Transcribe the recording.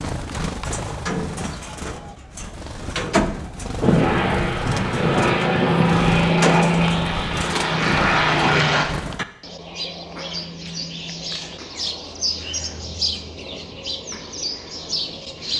(no speech)